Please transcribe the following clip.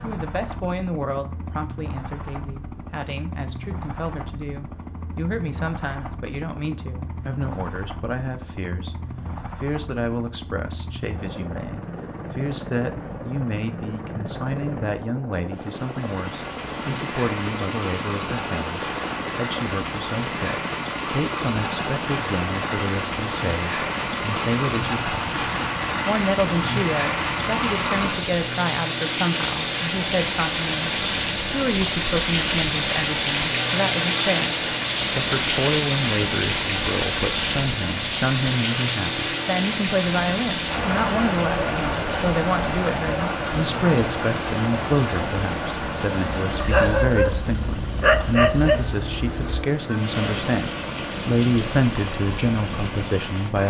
"You are the best boy in the world," promptly answered Daisy, adding, as truth compelled her to do, "You hurt me sometimes, but you don't mean to." "I have no orders, but I have fears. Fears that I will express, chafe as you may. Fears that you may be consigning that young lady to something worse than supporting you by the labour of her hands, had she worked herself dead. Take some expected gain for the risk you save, and save it as you promise." More nettled than she was, Ducky determined to get a cry out of her somehow, and he said tauntingly, "You are used to poking your hands into everything, so that isn't fair." "Suffer toil and labour if you will, but shun him and be happy." "Then you can play the violin, and not one of the lads can, though they want to do it very much." "Miss Grey expects an enclosure, perhaps," said Nicholas, speaking very distinctly, and with an emphasis she could scarcely misunderstand. Lady assented to the general proposition by